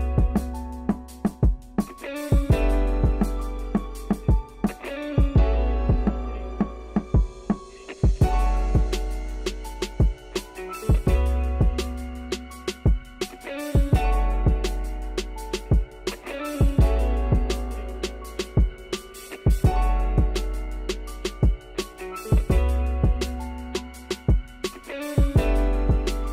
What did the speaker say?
(no speech)